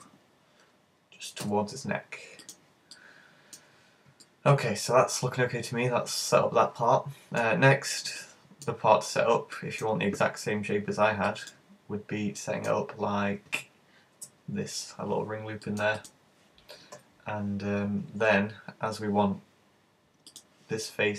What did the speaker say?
just towards his neck. Okay, so that's looking okay to me. That's set up that part. Next, the part to set up, if you want the exact same shape as I had, would be setting it up like this, a little ring loop in there. And then, as we want this face